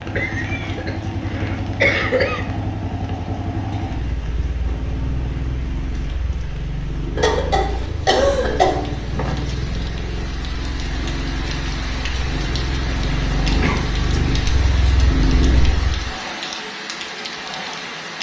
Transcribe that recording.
(no speech)